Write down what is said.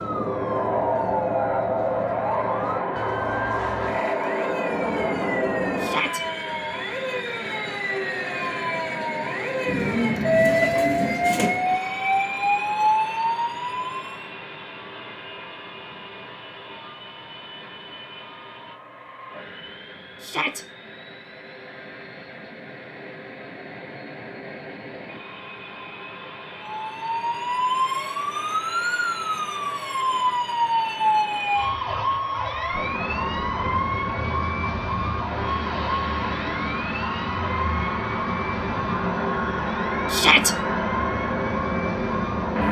Shit! Shit!